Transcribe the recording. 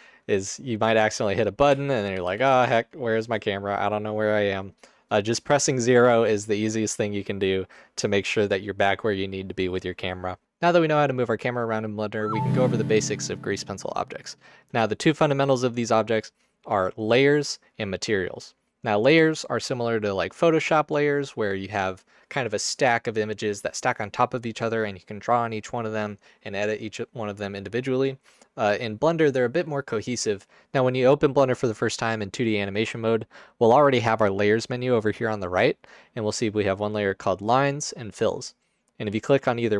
is you might accidentally hit a button and then you're like, oh heck, where's my camera? I don't know where I am. Just pressing 0 is the easiest thing you can do to make sure that you're back where you need to be with your camera. Now that we know how to move our camera around in Blender, we can go over the basics of grease pencil objects. Now the two fundamentals of these objects are layers and materials. Now layers are similar to like Photoshop layers, where you have kind of a stack of images that stack on top of each other and you can draw on each one of them and edit each one of them individually. In Blender, they're a bit more cohesive. Now when you open Blender for the first time in 2D animation mode, we'll already have our layers menu over here on the right, and we'll see we have one layer called lines and fills. And if you click on either